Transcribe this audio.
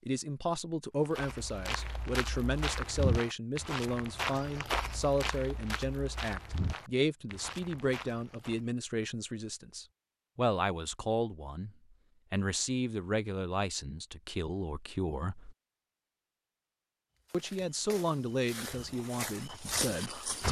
it is impossible to overemphasize what a tremendous acceleration Mr. Malone's fine, solitary, and generous act gave to the speedy breakdown of the administration's resistance. Well, I was called one, and received a regular license to kill or cure, which he had so long delayed because he wanted, he said,